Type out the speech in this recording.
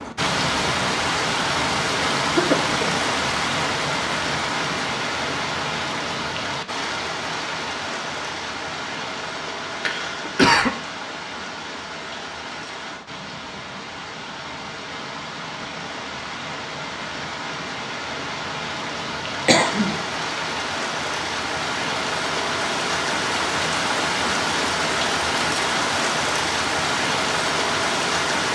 (no speech)